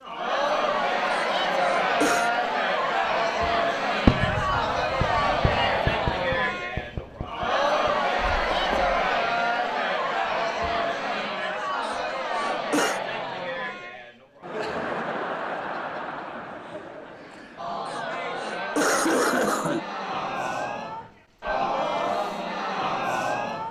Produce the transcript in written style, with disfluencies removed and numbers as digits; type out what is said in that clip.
(no speech)